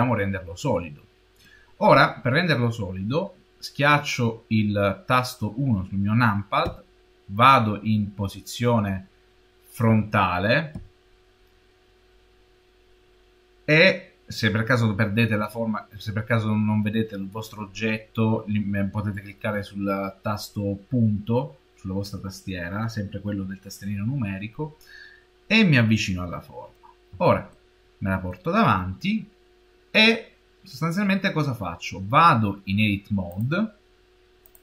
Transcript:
renderlo solido. Ora, per renderlo solido, schiaccio il tasto 1 sul mio numpad, vado in posizione frontale e se per caso perdete la forma, se per caso non vedete il vostro oggetto, potete cliccare sul tasto punto sulla vostra tastiera, sempre quello del tastierino numerico, e mi avvicino alla forma. Ora me la porto davanti e sostanzialmente cosa faccio? Vado in Edit Mode,